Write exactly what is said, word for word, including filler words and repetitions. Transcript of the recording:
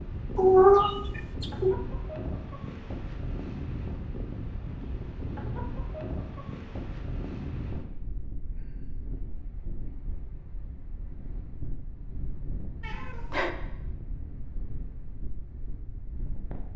(no speech)